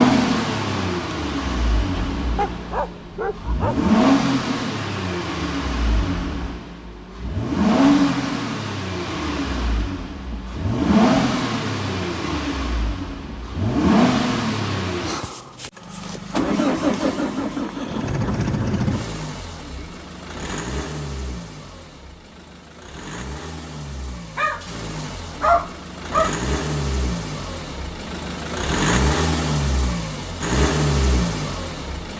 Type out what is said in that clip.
(no speech)